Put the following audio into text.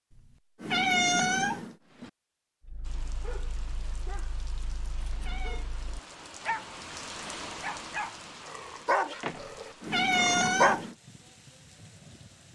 (no speech)